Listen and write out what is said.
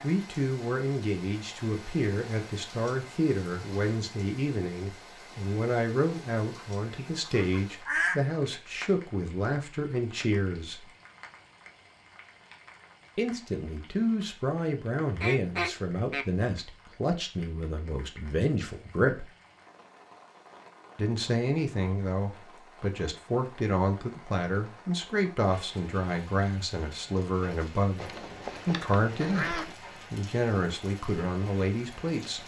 We two were engaged to appear at the Star Theater Wednesday evening, and when I rode out onto the stage, the house shook with laughter and cheers. Instantly, 2 spry brown hands from out the nest clutched me with a most vengeful grip. Didn't say anything, though, but just forked it onto the platter and scraped off some dry grass and a sliver and a bug, and carved it up, and generously put it on the ladies' plates.